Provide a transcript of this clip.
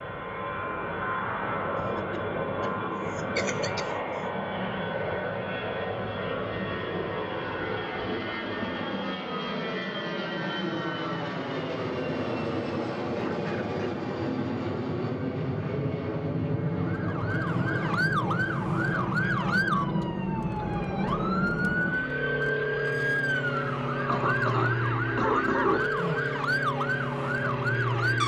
(no speech)